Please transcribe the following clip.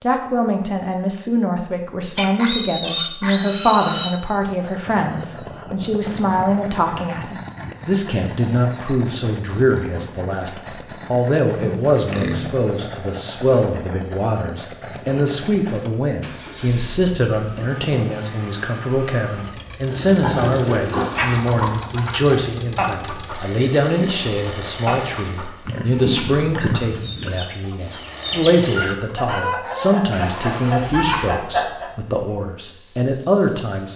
Jack Wilmington and Miss Sue Northwick were standing together near her father and a party of her friends when she was smiling and talking at him. This camp did not prove so dreary as the last, although it was more exposed to the swell of the big waters and the sweep of the wind. He insisted on entertaining us in his comfortable cabin and sent us on our way in the morning, rejoicing in plenty. I lay down in the shade of a small tree near the spring to take an afternoon nap, lazily at the tide, sometimes taking a few strokes with the oars, and at other times